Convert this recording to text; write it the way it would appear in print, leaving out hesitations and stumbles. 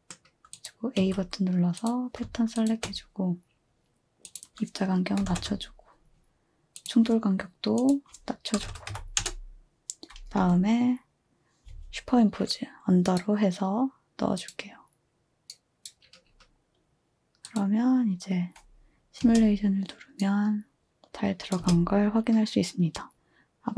그리고 A 버튼 눌러서 패턴 셀렉해주고 입자 간격 낮춰주고 충돌 간격도 낮춰주고 다음에 슈퍼임포즈 언더로 해서 넣어줄게요. 그러면 이제 시뮬레이션을 누르면 잘 들어간 걸 확인할 수 있습니다.